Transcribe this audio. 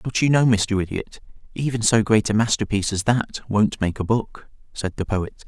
"But you know, Mr. Idiot, even so great a masterpiece as that won't make a book," said the Poet.